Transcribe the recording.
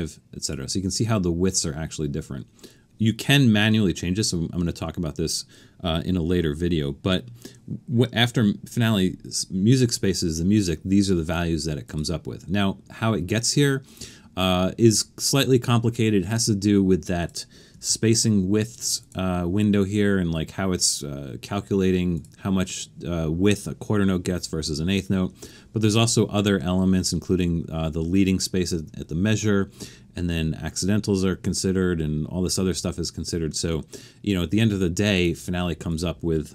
etc. So you can see how the widths are actually different. You can manually change this, so I'm going to talk about this in a later video, but after Finale music space is the music, these are the values that it comes up with. Now, how it gets here is slightly complicated. It has to do with that spacing widths window here, and like how it's calculating how much width a quarter note gets versus an eighth note. But there's also other elements, including the leading space at the measure, and then accidentals are considered, and all this other stuff is considered. So, you know, at the end of the day, Finale comes up with